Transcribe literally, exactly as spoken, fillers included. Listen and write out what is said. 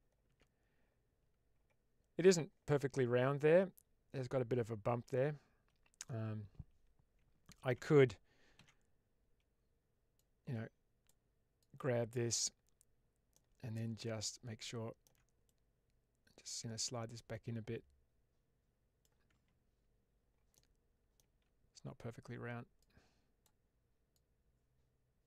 It isn't perfectly round there. There's got a bit of a bump there. Um, I could, you know, grab this and then just make sure, just, you know, slide this back in a bit. It's not perfectly round.